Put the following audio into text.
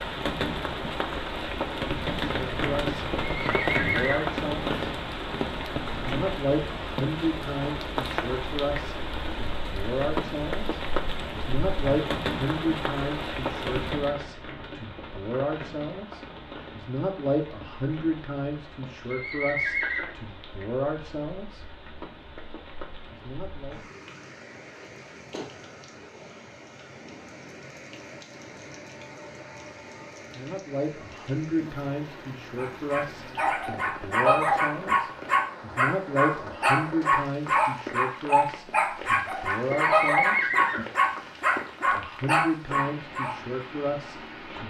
Like Hindu kind of sorceress, war art songs. It's not like Hindu kind of sorceress to war art songs. It's not like 100 times too short for us to war art songs. It's not like. Not like 100 times too short for us to war art songs. It's not like 100 times too short for us to war art songs. 100 times too short for us